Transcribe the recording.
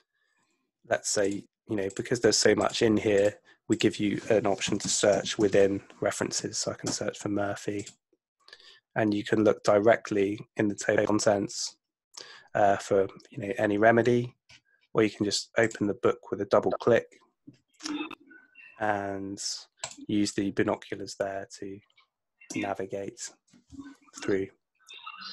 let's say, you know, because there's so much in here, we give you an option to search within references. So I can search for Murphy, and you can look directly in the table of contents for, you know, any remedy, or you can just open the book with a double click and use the binoculars there to navigate through.